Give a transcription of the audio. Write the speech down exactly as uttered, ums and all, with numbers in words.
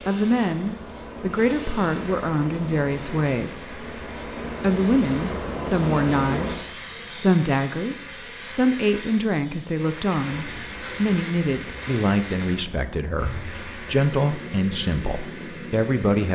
Of the men, the greater part were armed in various ways. Of the women, some wore knives, some daggers, some ate and drank as they looked on, many knitted. He liked and respected her. Gentle and simple. Everybody had